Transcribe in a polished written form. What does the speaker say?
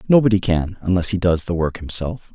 Nobody can unless he does the work himself.